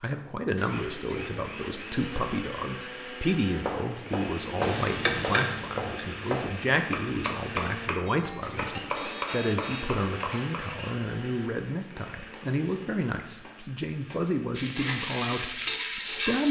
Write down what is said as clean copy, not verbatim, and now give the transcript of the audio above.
I have quite a number of stories about those two puppy dogs. Petey and Joe, who was all white with black spot on his nose, and Jackie, who was all black with a white spot on his nose. That is, he put on a clean collar and a new red necktie, and he looked very nice. Jane Fuzzy was he didn't call out, "Stand